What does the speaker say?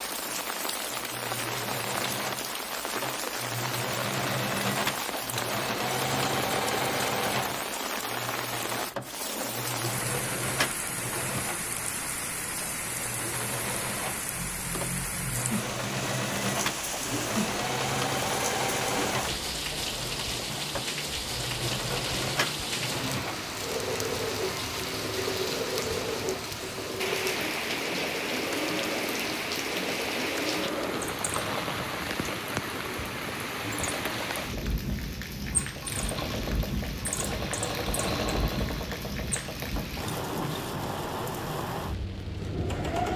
(no speech)